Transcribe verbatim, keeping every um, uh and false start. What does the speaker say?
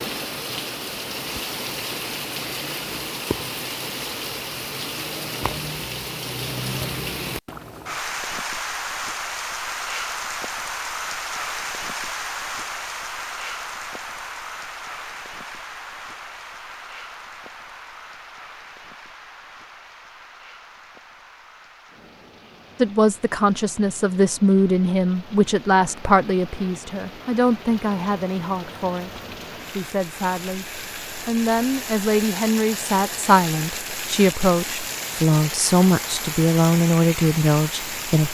It was the consciousness of this mood in him which at last partly appeased her. "I don't think I have any heart for it," she said sadly. And then, as Lady Henry sat silent, she approached. "I've longed so much to be alone in order to indulge in a